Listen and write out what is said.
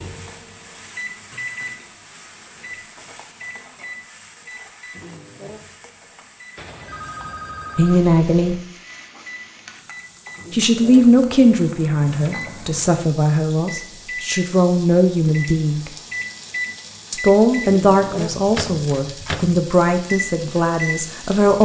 In agony. She should leave no kindred behind her to suffer by her loss, should wrong no human being. Storm and darkness also were, in the brightness and gladness of her